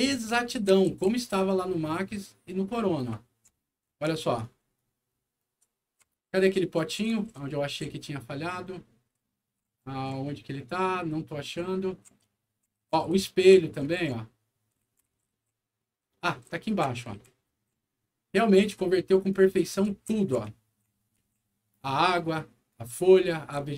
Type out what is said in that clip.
exatidão, como estava lá no Max e no Corona. Olha só. Cadê aquele potinho? Onde eu achei que tinha falhado. Onde que ele tá? Não tô achando. Ó, o espelho também, ó. Ah, tá aqui embaixo, ó. Realmente converteu com perfeição tudo, ó. A água, a folha, a vegetação.